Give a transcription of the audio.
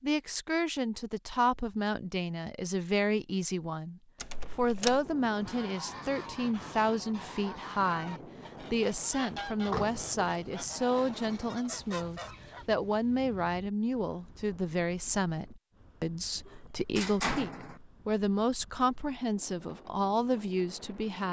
The excursion to the top of Mount Dana is a very easy one, for though the mountain is 13,000 feet high, the ascent from the west side is so gentle and smooth that one may ride a mule to the very summit, to Eagle Peak, where the most comprehensive of all the views to be had